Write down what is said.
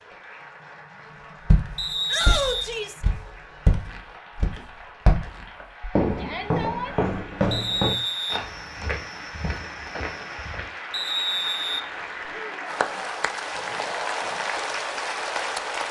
Oh, jeez. And no one?